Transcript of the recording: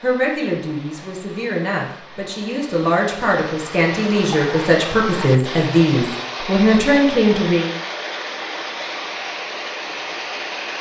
Her regular duties were severe enough, but she used a large part of her scanty leisure for such purposes as these. When her turn came to read